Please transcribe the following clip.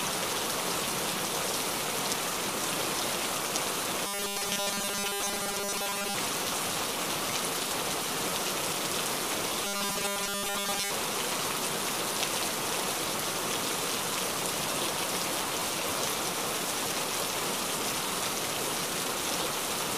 (no speech)